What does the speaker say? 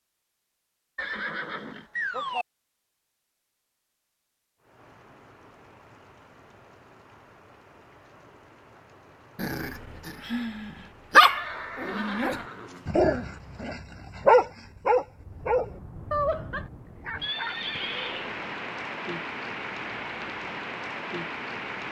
(no speech)